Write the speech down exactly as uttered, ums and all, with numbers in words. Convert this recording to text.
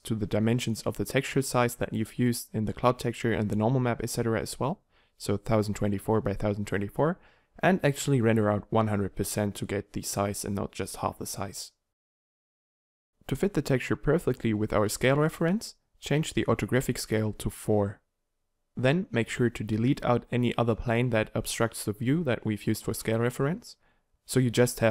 to the dimensions of the texture size that you've used in the cloud texture and the normal map, et cetera as well. So one thousand twenty-four by one thousand twenty-four, and actually render out one hundred percent to get the size and not just half the size. To fit the texture perfectly with our scale reference, change the orthographic scale to four. Then make sure to delete out any other plane that obstructs the view that we've used for scale reference. So you just have